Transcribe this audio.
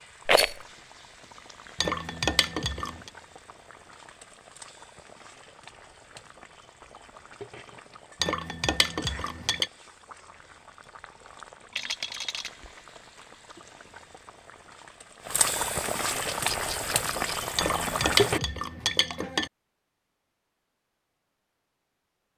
(no speech)